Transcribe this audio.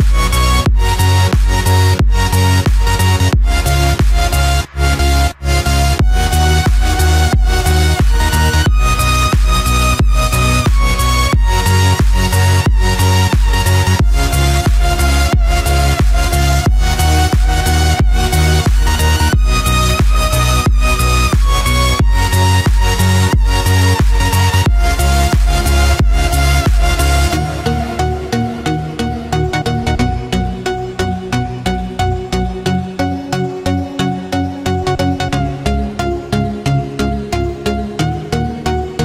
(no speech)